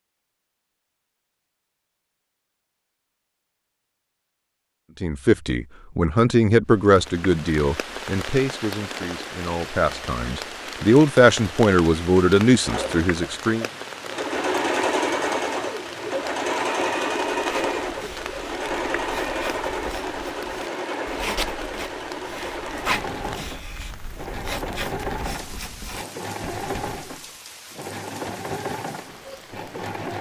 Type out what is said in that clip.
1950, when hunting had progressed a good deal and pace was increased in all pastimes, the old-fashioned pointer was voted a nuisance through his extreme.